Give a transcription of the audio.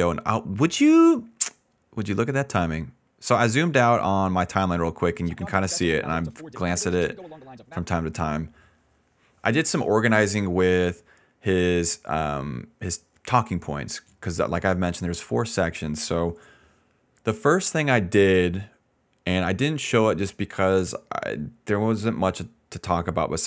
And would you look at that timing? So I zoomed out on my timeline real quick, and you can kind of see it, and I glance at it from time to time. I did some organizing with his talking points, because like I've mentioned, there's 4 sections. So the first thing I did, and I didn't show it just because there wasn't much to talk about